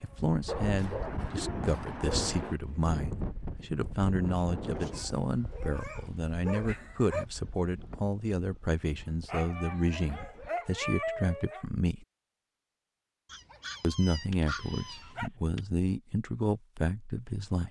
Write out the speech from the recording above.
If Florence had discovered this secret of mine, I should have found her knowledge of it so unbearable that I never could have supported all the other privations of the regime that she extracted from me. It was nothing afterwards. It was the integral fact of his life.